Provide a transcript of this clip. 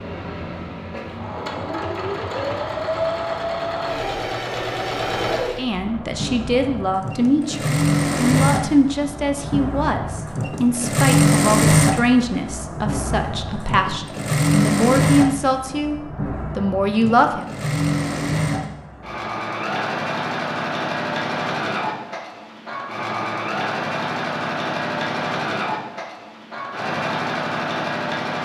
And that she did love Dimitri, and loved him just as he was, in spite of all the strangeness of such a passion. And the more he insults you, the more you love him.